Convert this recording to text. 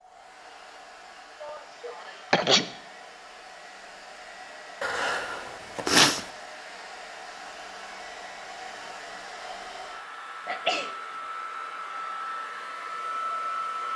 (no speech)